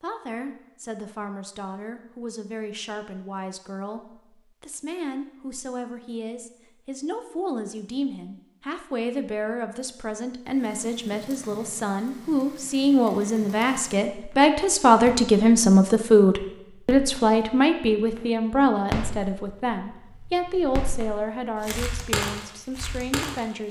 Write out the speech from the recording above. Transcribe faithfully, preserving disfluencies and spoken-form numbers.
"Father," said the farmer's daughter, who was a very sharp and wise girl, "this man, whosoever he is, is no fool as you deem him." Halfway the bearer of this present and message met his little son, who, seeing what was in the basket, begged his father to give him some of the food, that its flight might be with the umbrella instead of with them. Yet the old sailor had already experienced some strange adventures